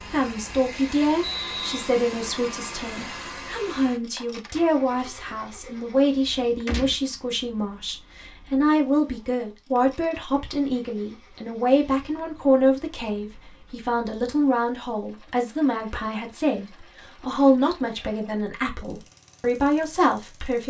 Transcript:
"Come, Storky dear," she said in her sweetest tone, "come home to your dear wife's house in the wady shady mushy squshy marsh, and I will be good." Whitebird hopped in eagerly, and away back in one corner of the cave he found a little round hole, as the magpie had said, a hole not much bigger than an apple. "By yourself, perfect